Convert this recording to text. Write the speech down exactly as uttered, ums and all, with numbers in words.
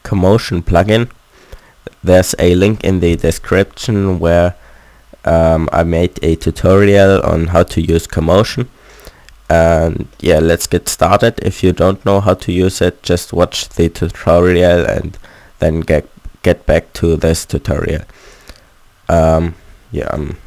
Commotion plugin. There's a link in the description where um, I made a tutorial on how to use Commotion. And yeah, let's get started. If you don't know how to use it, just watch the tutorial and then get get back to this tutorial. Um, yeah, I'm